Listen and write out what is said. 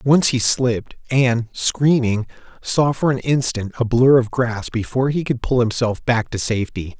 Once he slipped and, screaming, saw for an instant a blur of grass before he could pull himself back to safety.